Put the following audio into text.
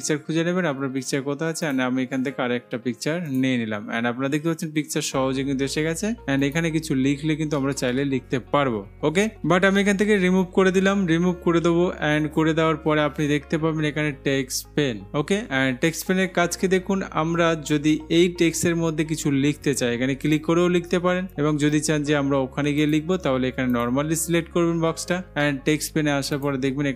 Picture খুঁজে নেবেন আপনার পিকচার কোথায় আছে। এন্ড আমি এখান থেকে আরেকটা পিকচার নিয়ে নিলাম। এন্ড আপনারা দেখতে পাচ্ছেন পিকচার সহজে কিন্তু এসে গেছে। এন্ড এখানে কিছু লিখলে কিন্তু আমরা চাইলে লিখতে পারবো। ওকে, বাট আমি এখান থেকে রিমুভ করে দিলাম, রিমুভ করে দেবো। এন্ড করে দেওয়ার পরে আপনি দেখতে পাবেন এখানে text pen. Okay, and text পেনের কাজ কি দেখুন, আমরা যদি এই টেক্সটের মধ্যে কিছু লিখতে চাই এখানে ক্লিক করেও লিখতে পারেন, এবং যদি চান যে আমরা ওখানে গিয়ে লিখবো তাহলে এখানে নর্মালি সিলেক্ট করবেন বক্সটা। এন্ড টেক্সট পেনে আসার পরে দেখবেন